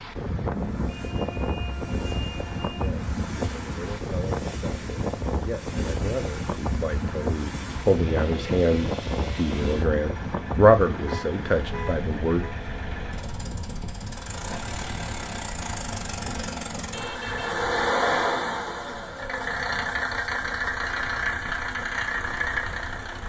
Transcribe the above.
Yes, and the little fellow responded, "Yes, my brother." His wife Tony holding out his hand to little Grant. Robert was so touched by the word.